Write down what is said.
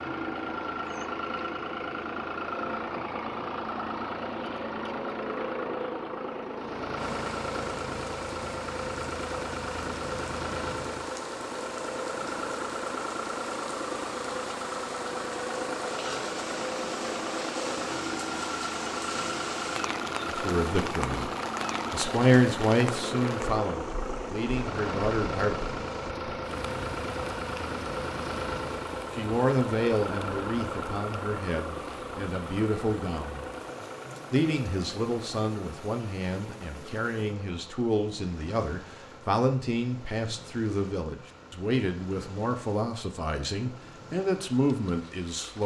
For a victory. The squire's wife soon followed, leading her daughter Barbara. She wore the veil and the wreath upon her head and a beautiful gown. Leading his little son with one hand and carrying his tools in the other, Valentine passed through the village, weighted with more philosophizing, and its movement is slow.